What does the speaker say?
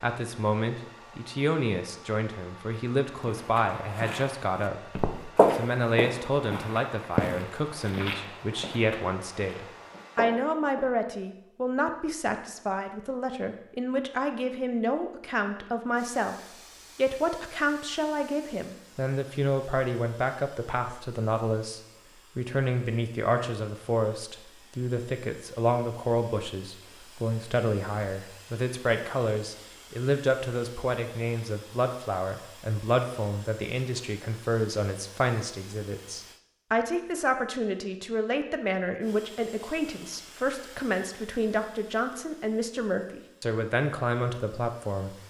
At this moment, Eteoneus joined him, for he lived close by and had just got up. So Menelaus told him to light the fire and cook some meat, which he at once did. I know my Baretti will not be satisfied with a letter in which I give him no account of myself. Yet what account shall I give him? Then the funeral party went back up the path to the Nautilus, returning beneath the arches of the forest, through the thickets, along the coral bushes, going steadily higher. With its bright colors, it lived up to those poetic names of bloodflower and bloodfoam that the industry confers on its finest exhibits. I take this opportunity to relate the manner in which an acquaintance first commenced between Dr. Johnson and Mr. Murphy. Sir would then climb onto the platform